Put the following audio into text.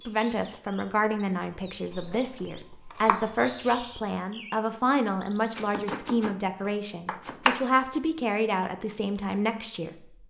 prevent us from regarding the 9 pictures of this year as the first rough plan of a final and much larger scheme of decoration, which will have to be carried out at the same time next year.